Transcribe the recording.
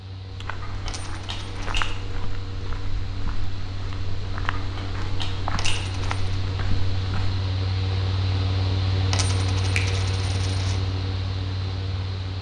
(no speech)